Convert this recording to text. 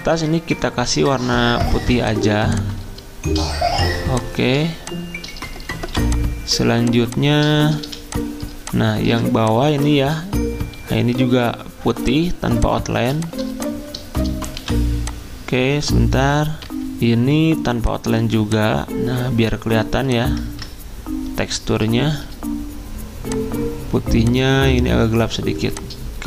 Tas ini kita kasih warna putih aja. Oke. Selanjutnya, nah yang bawah ini ya, nah ini juga putih tanpa outline. Oke, sebentar. Ini tanpa outline juga. Nah, biar kelihatan ya teksturnya. Putihnya ini agak gelap sedikit.